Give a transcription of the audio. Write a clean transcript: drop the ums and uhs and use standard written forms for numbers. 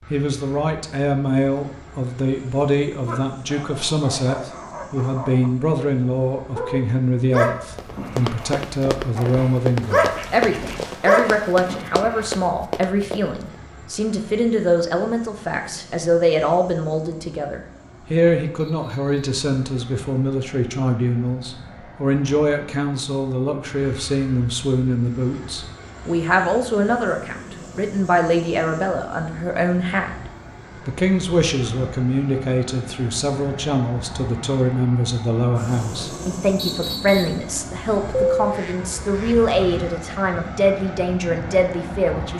He was the right heir male of the body of that Duke of Somerset who had been brother-in-law of King Henry VIII and protector of the realm of England. Everything, every recollection, however small, every feeling, seemed to fit into those elemental facts as though they had all been molded together. Here he could not hurry dissenters before military tribunals, or enjoy at council the luxury of seeing them swoon in the boots. We have also another account, written by Lady Arabella under her own hand. The King's wishes were communicated through several channels to the Tory members of the lower house. We thank you for the friendliness, the help, the confidence, the real aid at a time of deadly danger and deadly fear which you